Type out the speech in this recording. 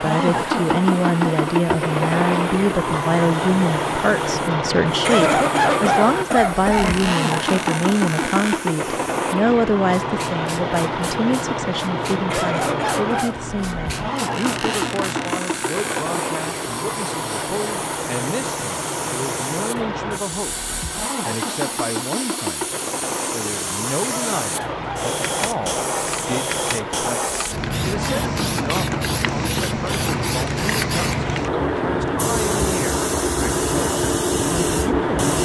provided to anyone the idea of a man be but the vital union of parts in a certain shape, as long as that vital union and shape remain in the concrete, no otherwise the same, but by a continued succession of fleeting particles, it will be the same man. Newspaper correspondents will broadcast and witnesses the whole, and this time there is no mention of a hoax, and except by one scientist, there is no denying that the fall did take place. It is said that the phenomenon caused by particles falling into the atmosphere is high in the air.